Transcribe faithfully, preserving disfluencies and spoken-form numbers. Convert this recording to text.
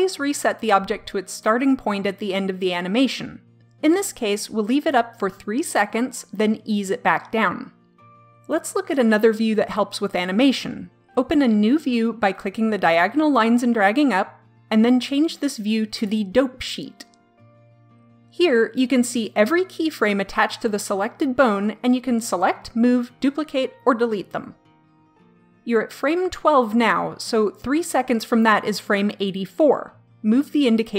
always reset the object to its starting point at the end of the animation. In this case, we'll leave it up for three seconds, then ease it back down. Let's look at another view that helps with animation. Open a new view by clicking the diagonal lines and dragging up, and then change this view to the dope sheet. Here, you can see every keyframe attached to the selected bone, and you can select, move, duplicate, or delete them. You're at frame twelve now, so three seconds from that is frame eighty-four. Move the indicator